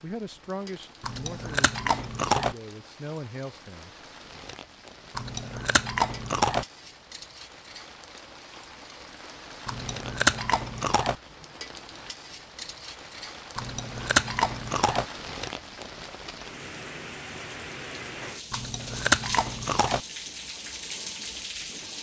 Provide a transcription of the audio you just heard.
We had the strongest northerly breeze yesterday with snow and hailstones.